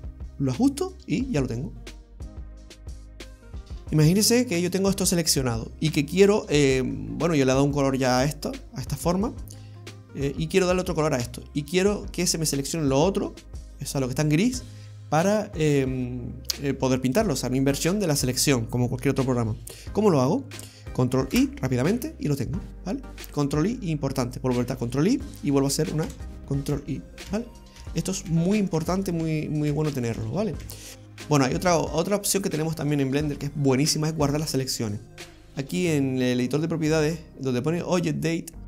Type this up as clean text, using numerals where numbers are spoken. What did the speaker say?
lo ajusto y ya lo tengo. Imagínense que yo tengo esto seleccionado y que quiero, bueno, yo le he dado un color ya a esto, a esta forma, y quiero darle otro color a esto. Y quiero que se me seleccione lo otro, o sea, lo que está en gris, para poder pintarlo, o sea, una inversión de la selección, como cualquier otro programa. ¿Cómo lo hago? Control I rápidamente y lo tengo, ¿vale? Control I, importante, vuelvo a Control I y vuelvo a hacer una Control I, ¿vale? Esto es muy importante, muy bueno tenerlo, ¿vale? Bueno, hay otra opción que tenemos también en Blender que es buenísima, es guardar las selecciones. Aquí en el editor de propiedades, donde pone Object Date,